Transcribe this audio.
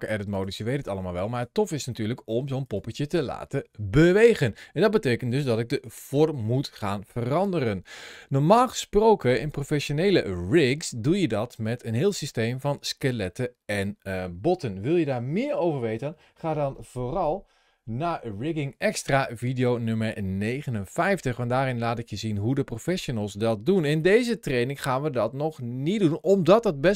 edit modus, je weet het allemaal wel. Maar het tof is natuurlijk om zo'n poppetje te laten bewegen. En dat betekent dus dat ik de vorm moet gaan veranderen. Normaal gesproken in professionele rigs doe je dat met een heel systeem van skeletten en botten. Wil je daar meer over weten, ga dan vooral naar Rigging Extra video nummer 59. Want daarin laat ik je zien hoe de professionals dat doen. In deze training gaan we dat nog niet doen, omdat dat best